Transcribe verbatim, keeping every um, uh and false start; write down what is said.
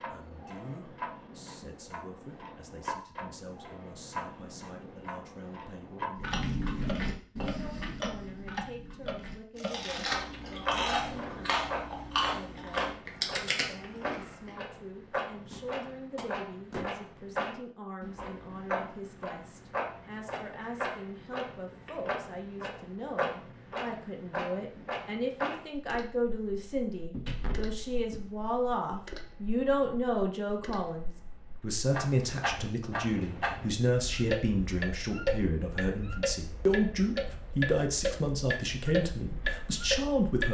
undo, said Sir Wilfrid, as they seated themselves almost side by side at the large round table in the corner and take turns licking the dish and expanding his small troop and shouldering the baby as if presenting arms in honor of his guest. As for asking help of folks I used to know, I couldn't do it. And if you think I'd go to Lucindy, though she is wall off, you don't know Joe Collins. He was certainly attached to little Julie, whose nurse she had been during a short period of her infancy. The old Duke, he died six months after she came to me, was charmed with her